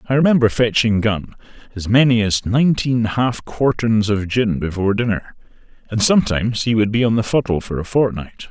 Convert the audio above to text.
I remember fetching Gun as many as 19 half-quarterns of gin before dinner, and sometimes he would be on the fuddle for a fortnight.